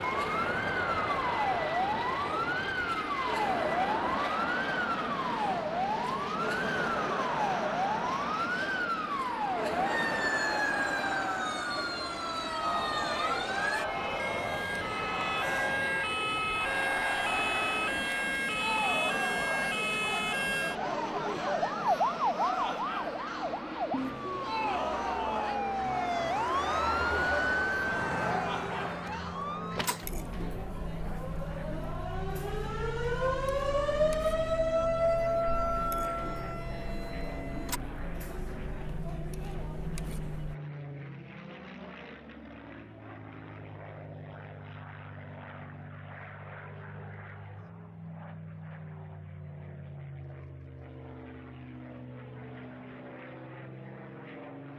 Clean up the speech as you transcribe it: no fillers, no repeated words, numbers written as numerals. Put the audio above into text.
(no speech)